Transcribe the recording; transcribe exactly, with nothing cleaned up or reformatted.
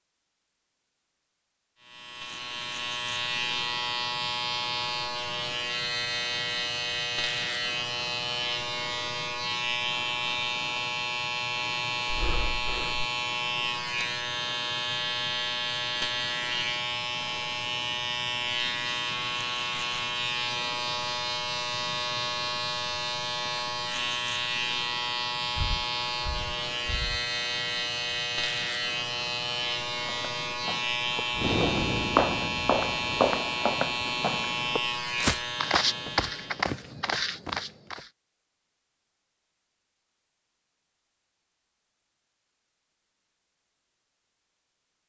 (no speech)